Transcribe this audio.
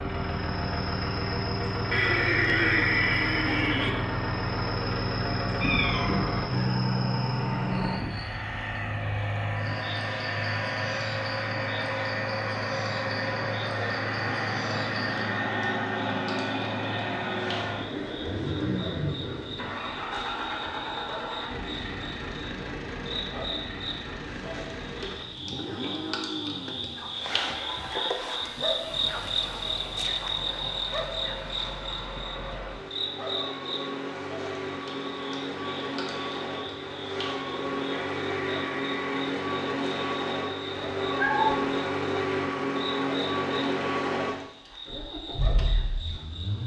(no speech)